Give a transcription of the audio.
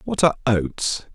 What are oats?